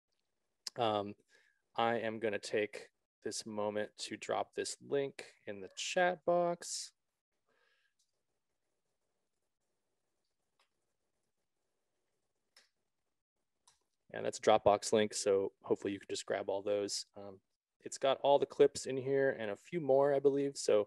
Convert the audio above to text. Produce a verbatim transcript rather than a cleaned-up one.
Um, I am going to take this moment to drop this link in the chat box. And that's a Dropbox link, so hopefully you can just grab all those. Um, it's got all the clips in here and a few more, I believe. So